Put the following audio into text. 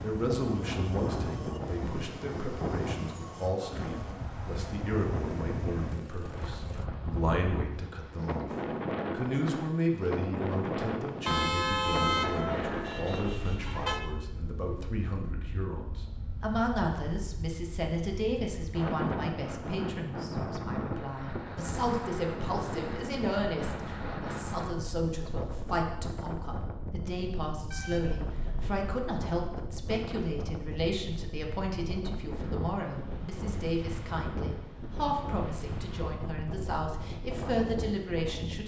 Their resolution once taken, they pushed their preparations with all speed, lest the Iroquois might learn their purpose, and lie in wait to cut them off. Canoes were made ready, and on the 10th of June they began the voyage with all their French followers and about 300 Hurons. "Among others, Mrs. Senator Davis has been one of my best patrons," was my reply. "The South is impulsive, is in earnest, and the Southern soldiers will fight to conquer." The day passed slowly, for I could not help but speculate in relation to the appointed interview for the morrow, Mrs. Davis kindly, half promising to join her in the South if further deliberation should